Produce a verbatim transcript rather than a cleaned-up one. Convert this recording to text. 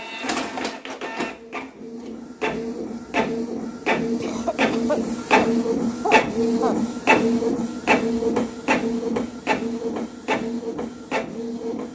(no speech)